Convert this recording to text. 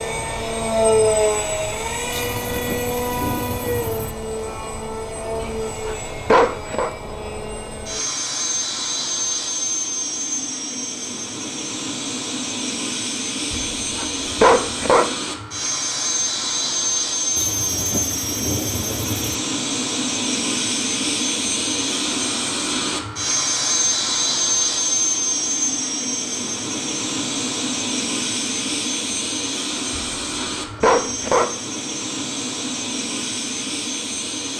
(no speech)